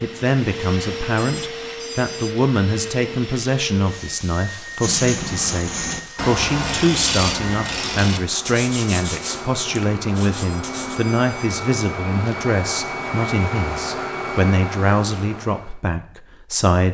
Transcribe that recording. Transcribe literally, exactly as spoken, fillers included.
It then becomes apparent that the woman has taken possession of this knife for safety's sake, for she too starting up and restraining and expostulating with him, the knife is visible in her dress, not in his, when they drowsily drop back, side